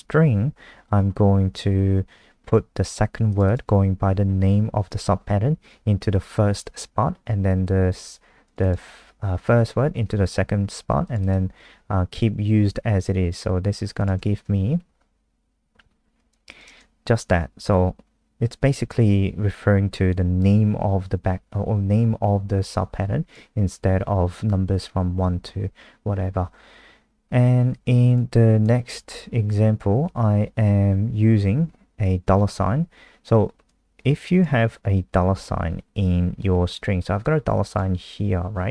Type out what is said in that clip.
string, I'm going to put the second word going by the name of the subpattern into the first spot, and then the first word into the second spot, and then keep used as it is. So this is gonna give me just that. So it's basically referring to the name of the name of the subpattern instead of numbers from 1 to whatever. And in the next example, I am using a $sign. So if you have a $sign in your string, so I've got a $sign here, right?